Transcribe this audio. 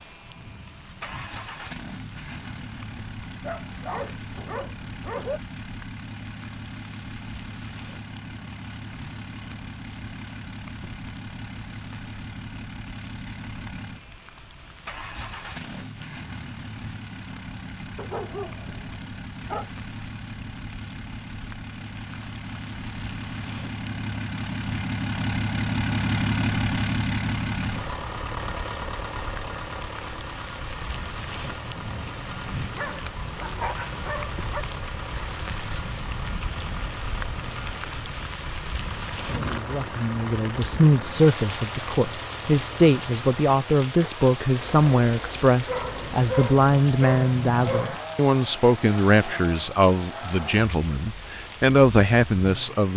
The smooth surface of the court. His state is what the author of this book has somewhere expressed as the blind man dazzled. One spoke in raptures of the gentleman and of the happiness of